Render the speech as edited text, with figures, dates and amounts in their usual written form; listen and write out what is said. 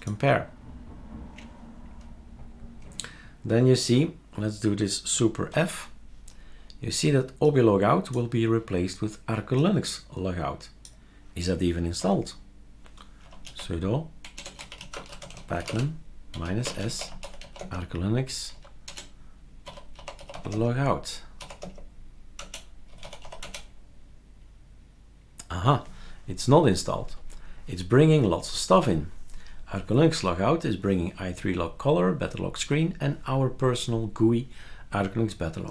compare. Then you see, let's do this super F. You see that Obi logout will be replaced with Arch Linux logout. Is that even installed? Sudo pacman -s Arch Linux logout. Aha, it's not installed. It's bringing lots of stuff in. Arch Linux logout is bringing i3log color, Betterlog screen, and our personal GUI Arch Linux Betterlog.